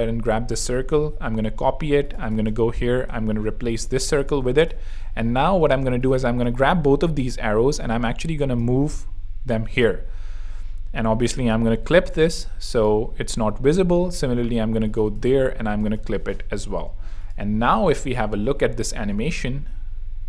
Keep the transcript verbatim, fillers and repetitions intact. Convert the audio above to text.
and grab this circle. I'm going to copy it. I'm going to go here. I'm going to replace this circle with it. And now what I'm going to do is I'm going to grab both of these arrows and I'm actually going to move them here. And obviously I'm going to clip this so it's not visible. Similarly, I'm going to go there and I'm going to clip it as well. And now if we have a look at this animation,